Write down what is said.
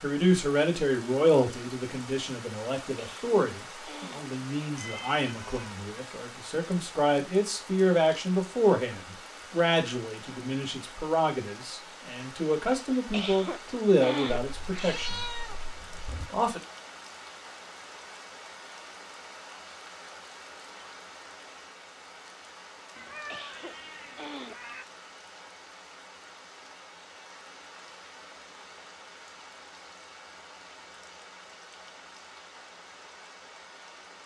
To reduce hereditary royalty to the condition of an elected authority, all the means that I am acquainted with are to circumscribe its sphere of action beforehand, gradually to diminish its prerogatives, and to accustom the people to live without its protection. Often,